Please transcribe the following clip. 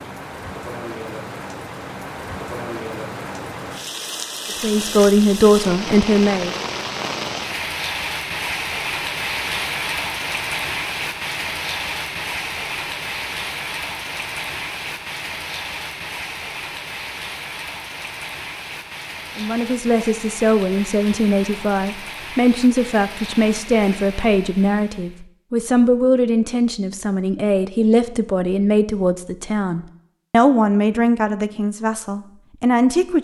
Between scolding her daughter and her maid. In one of his letters to Selwyn in 1785, mentions a fact which may stand for a page of narrative. With some bewildered intention of summoning aid, he left the body and made towards the town. No one may drink out of the king's vessel. In antiquity,